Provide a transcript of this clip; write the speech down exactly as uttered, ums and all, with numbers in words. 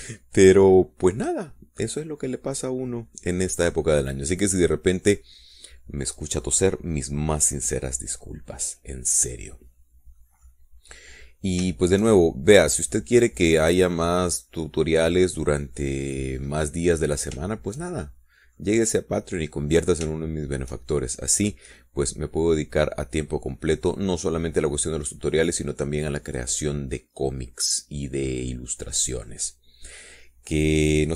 Pero pues nada, eso es lo que le pasa a uno en esta época del año. Así que si de repente me escucha toser, mis más sinceras disculpas, en serio. Y pues de nuevo, vea, si usted quiere que haya más tutoriales durante más días de la semana, pues nada, lléguese a Patreon y conviértase en uno de mis benefactores. Así pues me puedo dedicar a tiempo completo, no solamente a la cuestión de los tutoriales, sino también a la creación de cómics y de ilustraciones. Que no